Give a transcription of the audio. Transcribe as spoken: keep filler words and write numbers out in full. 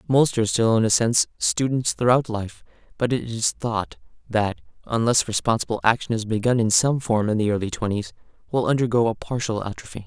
Most are still, in a sense, students throughout life, but it is thought that, unless responsible action is begun in some form in the early twenties, will undergo a partial atrophy.